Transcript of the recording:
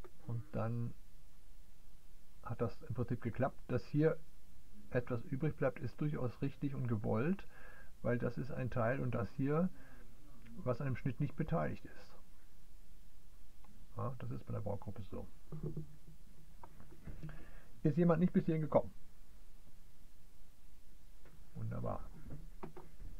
Und dann hat das im Prinzip geklappt. Dass hier etwas übrig bleibt, ist durchaus richtig und gewollt, weil das ist ein Teil und das hier, was an dem Schnitt nicht beteiligt ist. Ja, das ist bei der Baugruppe so. Ist jemand nicht bis hierhin gekommen? Wunderbar.